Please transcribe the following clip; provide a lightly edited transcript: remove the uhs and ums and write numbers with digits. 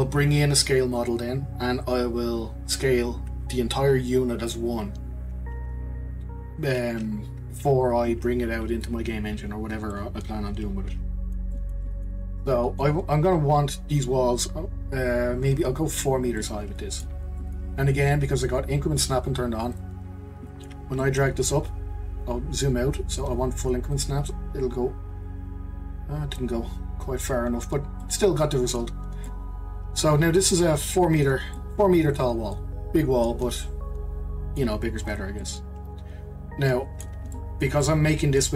I'll bring in a scale model then, and I will scale the entire unit as one before I bring it out into my game engine or whatever I plan on doing with it. So I'm going to want these walls, maybe I'll go 4 meters high with this. And again, because I got increment snapping turned on, when I drag this up, I'll zoom out, so I want full increment snaps. It'll go, it didn't go quite far enough, but still got the result. So now this is a 4 meter tall wall. Big wall, but you know, bigger's better, I guess. Now, because I'm making this